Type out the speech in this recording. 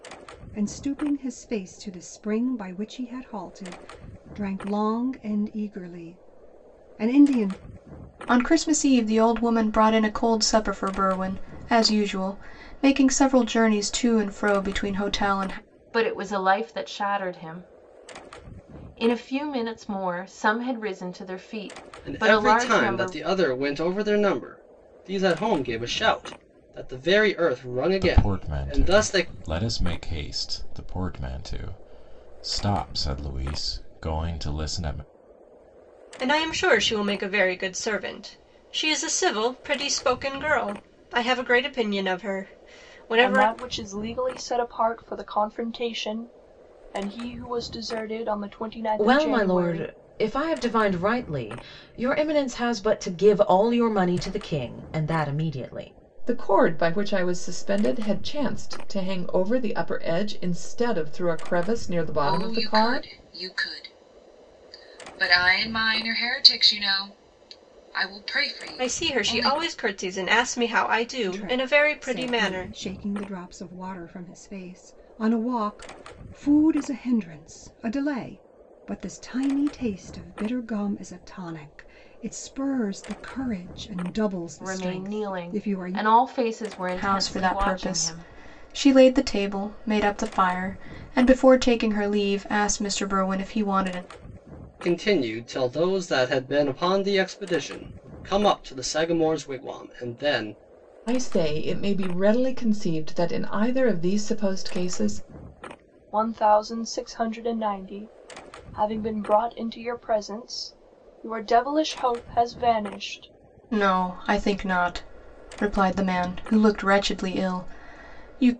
and stooping his face to the spring by which he had halted, drank long and eagerly. An Indian. On Christmas Eve the old woman brought in a cold supper for Berwin, as usual, making several journeys to and fro between hotel and house. But it was a life that shattered him. In a few minutes more, some had risen to their feet, and but every time that the other went over their number, these at home gave a shout, that the very earth rung again, and thus they... Let us make haste, the portmanteau. Stop, said Louise, going to listen at... And I am sure she will make a very good servant. She is a civil, pretty-spoken girl. I have a great opinion of her. Whenever... And that which is legally set apart for the confrontation... And he who was deserted on the 29th of January... Well, my lord, if I have divined rightly, your eminence has but to give all your money to the king, and that immediately. The cord by which I was suspended had chanced to hang over the upper edge instead of through a crevice near the bottom of the car. You could. But I and mine are heretics, you know. I will pray for you. I see her. She always curtsies and asks me how I do, in a very pretty manner. Shaking the drops of water from his face. On a walk, food is a hindrance, a delay, but this tiny taste of bitter gum is a tonic. It spurs the courage and doubles the strength. Kneeling, if you are and all faces were in house for that purpose. Him. She laid the table, made up the fire, and before taking her leave, asked Mr. Berwin if he wanted it. Continued till those that had been upon the expedition come up to the Sagamore's wigwam, and then... I say it may be readily conceived that in either of these supposed cases 1,690, having been brought into your presence, your devilish hope has vanished. No, I think not, replied the man, who looked wretchedly ill. You